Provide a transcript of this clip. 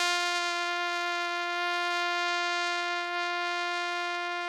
(no speech)